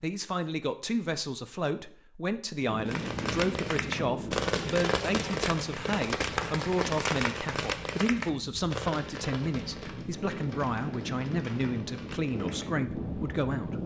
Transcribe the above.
These finally got 2 vessels afloat, went to the island, drove the British off, burnt 80 tons of hay and brought off many cattle. At intervals of some 5 to 10 minutes, his blackened briar, which I never knew him to clean or scrape, would go out.